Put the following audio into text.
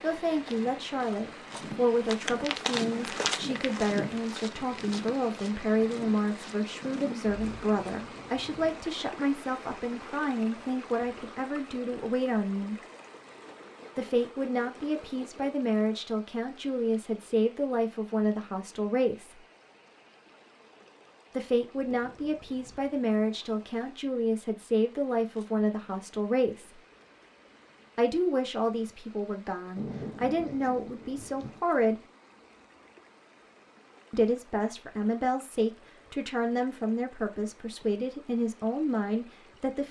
So thank you, let Charlotte, for with her troubled feelings she could better answer talking girls than parry the remarks of her shrewd observant brother. I should like to shut myself up and cry and think what I could ever do to wait on you. The fate would not be appeased by the marriage till Count Julius had saved the life of one of the hostile race. The fate would not be appeased by the marriage till Count Julius had saved the life of one of the hostile race. I do wish all these people were gone. I didn't know it would be so horrid. He did his best for Amabel's sake to turn them from their purpose, persuaded in his own mind that the